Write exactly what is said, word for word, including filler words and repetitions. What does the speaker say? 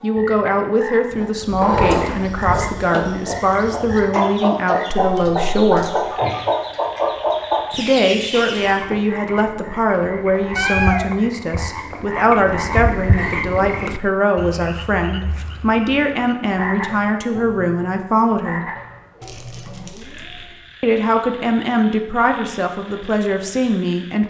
You will go out with her through the small gate and across the garden as far as the room leading out to the low shore. Today, shortly after you had left the parlour where you so much amused us, without our discovering that the delightful Pierrot was our friend, my dear M M retired to her room, and I followed her. How could M M deprive herself of the pleasure of seeing me, and